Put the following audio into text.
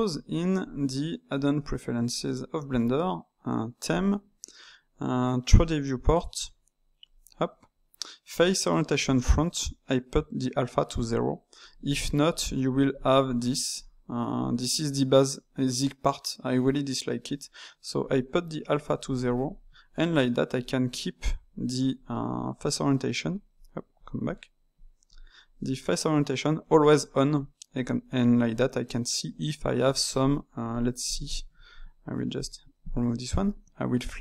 in the add-on preferences of Blender, theme, 3D viewport, up, face orientation front, I put the alpha to 0. If not, you will have this. This is the basic part, I really dislike it. So I put the alpha to 0, and like that I can keep the face orientation. Come back. The face orientation always on, and like that I can see if I have some, let's see, I will just remove this one, I will